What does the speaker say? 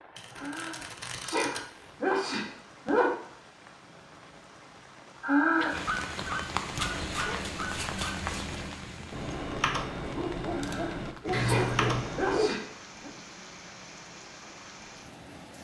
(no speech)